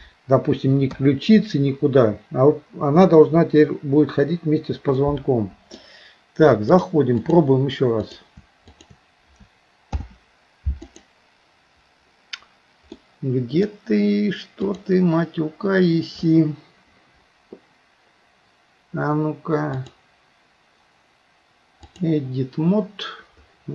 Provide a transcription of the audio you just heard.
допустим, не к ключице, никуда, а вот она должна теперь будет ходить вместе с позвонком. Так, заходим, пробуем еще раз. Где ты? Что ты, матюка, еси? А ну-ка. Edit мод.